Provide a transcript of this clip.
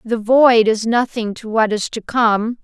The void is nothing to what is to come,